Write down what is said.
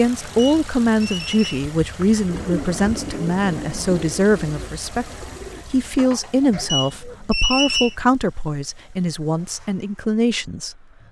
Against all the commands of duty which reason represents to man as so deserving of respect, he feels in himself a powerful counterpoise in his wants and inclinations,